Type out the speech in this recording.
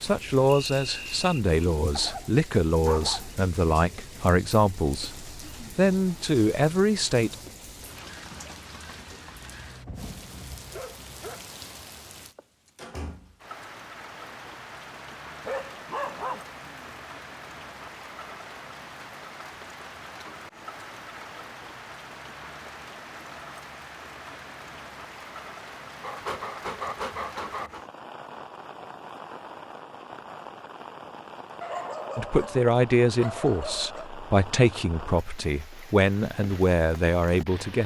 Such laws as Sunday laws, liquor laws, and the like are examples. Then, too, every state put their ideas in force by taking property when and where they are able to get